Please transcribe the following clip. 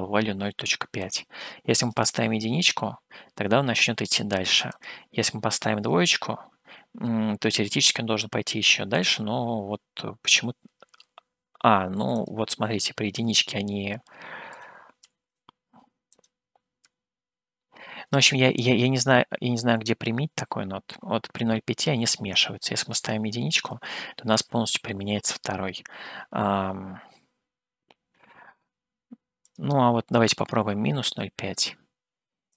value 0.5. Если мы поставим единичку, тогда он начнет идти дальше. Если мы поставим двоечку, то теоретически он должен пойти еще дальше, но вот почему... ну вот смотрите, при единичке они... Ну, в общем, я не знаю, где применить такой нот. Вот при 0.5 они смешиваются. Если мы ставим единичку, то у нас полностью применяется второй. Ну, а вот давайте попробуем минус 0.5.